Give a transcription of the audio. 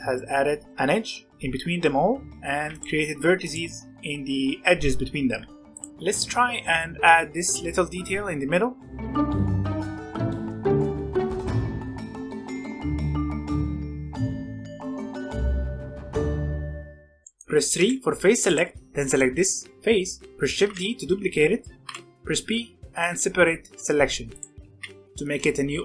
has added an edge in between them all and created vertices in the edges between them. Let's try and add this little detail in the middle. Press 3 for face select, then select this face, press Shift D to duplicate it, press P and separate selection to make it a new